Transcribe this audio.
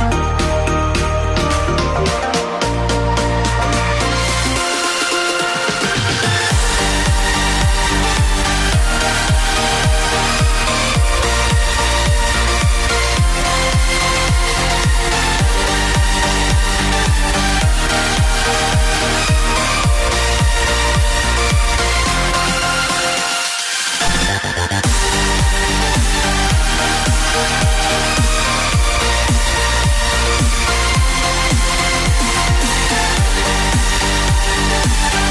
(no speech)